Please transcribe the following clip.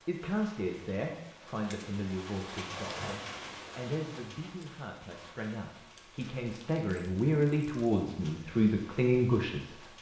It cascades there, finds a familiar Voltage.com, and as the beating heart I sprang up, he came staggering wearily towards me through the clinging bushes.